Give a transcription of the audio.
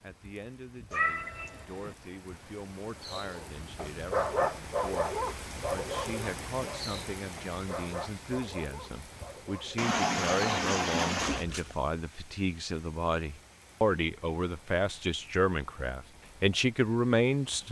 At the end of the day, Dorothy would feel more tired than she had ever felt before, but she had caught something of John Dean's enthusiasm, which seemed to carry her along and defy the fatigues of the body. Over the fastest German craft, and she could remain